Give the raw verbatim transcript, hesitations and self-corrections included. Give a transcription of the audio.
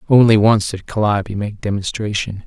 Only once did Calliope make demonstration.